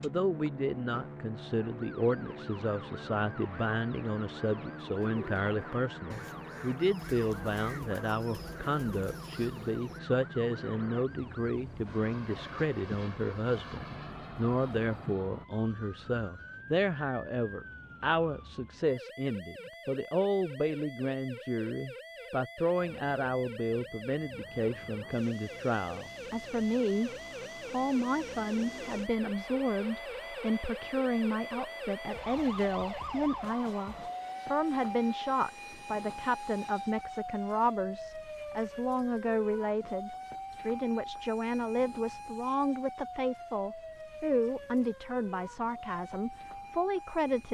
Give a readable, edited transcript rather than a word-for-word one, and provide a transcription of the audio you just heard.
For though we did not consider the ordinances of society binding on a subject so entirely personal, we did feel bound that our conduct should be such as in no degree to bring discredit on her husband, nor therefore on herself. There, however, our success ended, for the Old Bailey grand jury, by throwing out our bill, prevented the case from coming to trial. As for me, all my funds had been absorbed in procuring my outfit at Eddyville in Iowa. Firm had been shot by the captain of Mexican robbers, as long ago related. The street in which Joanna lived was thronged with the faithful, who, undeterred by sarcasm, fully credited